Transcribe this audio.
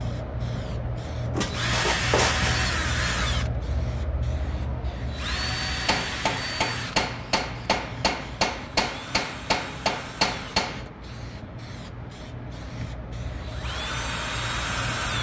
(no speech)